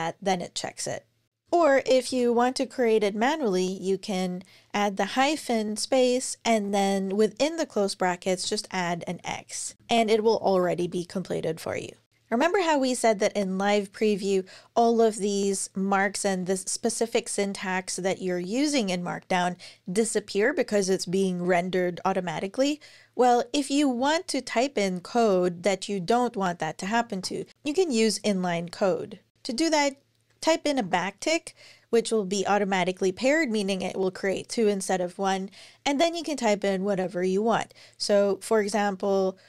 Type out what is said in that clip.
then it checks it. Or if you want to create it manually, you can add the hyphen space and then within the close brackets, just add an X and it will already be completed for you. Remember how we said that in live preview, all of these marks and the specific syntax that you're using in Markdown disappear because it's being rendered automatically? Well, if you want to type in code that you don't want that to happen to, you can use inline code. To do that, type in a backtick, which will be automatically paired, meaning it will create 2 instead of 1, and then you can type in whatever you want. So for example,